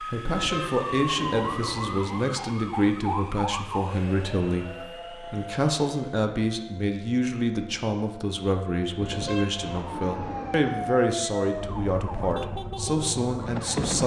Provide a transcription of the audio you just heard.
Her passion for ancient edifices was next in degree to her passion for Henry Tilney, and castles and abbeys made usually the charm of those reveries which his image did not fill. Very sorry to be out apart, so soon and so suddenly.